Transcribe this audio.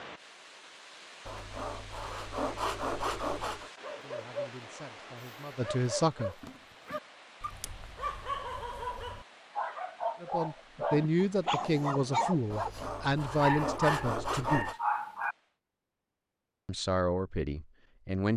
Having been sent by his mother to his succour. Thereupon they knew that the king was a fool and violent-tempered to boot. Sorrow or pity, and when